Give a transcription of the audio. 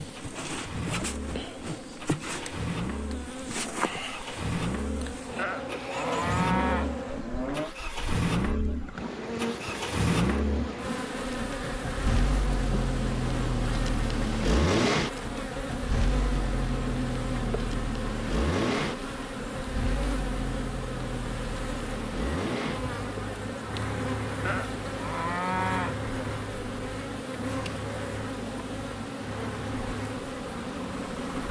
(no speech)